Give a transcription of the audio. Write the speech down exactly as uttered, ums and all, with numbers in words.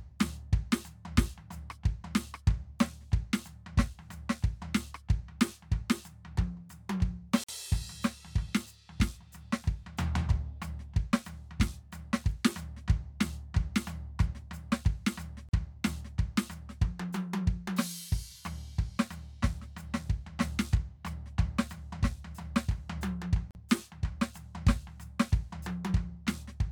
(no speech)